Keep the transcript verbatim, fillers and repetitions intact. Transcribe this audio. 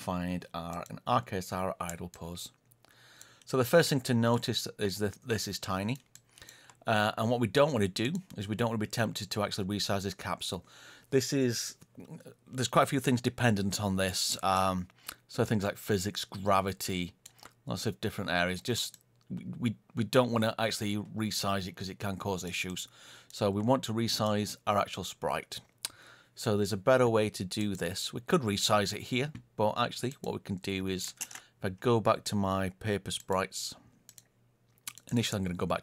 find are an R K S R idle pose. So the first thing to notice is that this is tiny. Uh, and what we don't want to do is we don't want to be tempted to actually resize this capsule. This is, there's quite a few things dependent on this. Um, so things like physics, gravity, lots of different areas. Just, we, we don't want to actually resize it because it can cause issues. So we want to resize our actual sprite. So there's a better way to do this. We could resize it here, but actually what we can do is, if I go back to my paper sprites, initially I'm going to go back